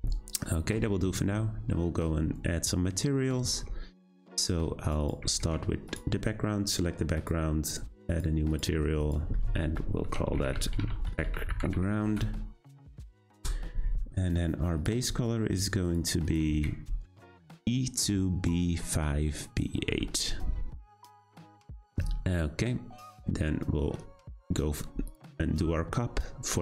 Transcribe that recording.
Okay, that will do for now. Then we'll go and add some materials. So I'll start with the background, select the background, add a new material, and we'll call that background. And then our base color is going to be E2B5B8. Okay, then we'll go and do our cup. For